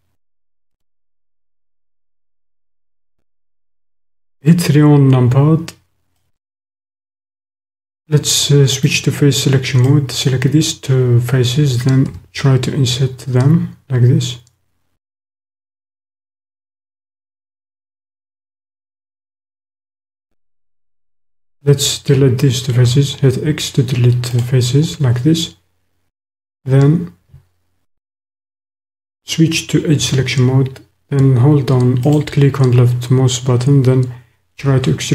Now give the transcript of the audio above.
Hit-3 on numpad. Let's switch to face selection mode. Select these two faces, then try to insert them like this. Let's delete these two faces. Hit X to delete faces like this. Then switch to edge selection mode. Then hold down Alt, click on left mouse button, then try to extrude